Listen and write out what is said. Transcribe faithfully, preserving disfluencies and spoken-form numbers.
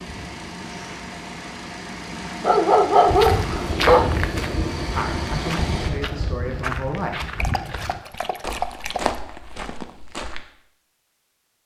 Here's the story of my whole life.